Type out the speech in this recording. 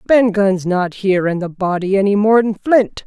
Ben Gunn's not here in the body any more than Flint.